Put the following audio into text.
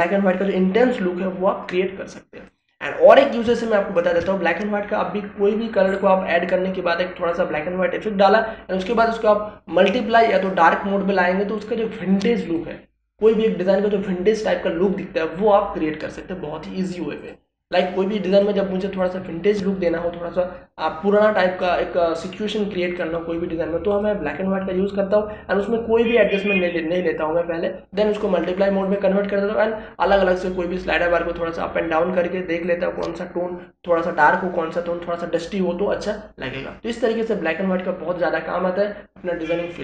Black and white का जो intense look है वो आप क्रिएट कर सकते हैं। एंड और एक यूजर से मैं आपको बता देता हूँ, ब्लैक एंड व्हाइट का आप भी कोई भी कलर को आप ऐड करने के बाद एक थोड़ा सा ब्लैक एंड व्हाइट इफेक्ट डाला एंड उसके बाद उसको आप मल्टीप्लाई या तो डार्क मोड में लाएंगे तो उसका जो विंटेज लुक है, कोई भी एक डिज़ाइन का जो विंटेज टाइप का लुक दिखता है वो आप क्रिएट कर सकते हैं बहुत ही ईजी वे में। लाइक कोई भी डिज़ाइन में जब मुझे थोड़ा सा विंटेज लुक देना हो, थोड़ा सा पुराना टाइप का एक सिचुएशन क्रिएट करना हो कोई भी डिज़ाइन में, तो मैं ब्लैक एंड व्हाइट का यूज़ करता हूँ एंड उसमें कोई भी एडजस्टमेंट नहीं लेता हूँ मैं पहले, देन उसको मल्टीप्लाई मोड में कन्वर्ट कर देता हूँ एंड अलग अलग से कोई भी स्लाइडर बार को थोड़ा सा अप एंड डाउन करके देख लेता हूँ कौन सा टोन थोड़ा सा डार्क हो, कौन सा टोन थोड़ा सा डस्टी हो तो अच्छा लगेगा। तो इस तरीके से ब्लैक एंड व्हाइट का बहुत ज़्यादा काम आता है अपना डिज़ाइनिंग